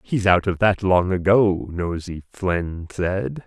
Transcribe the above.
"He's out of that long ago," Nosey Flynn said.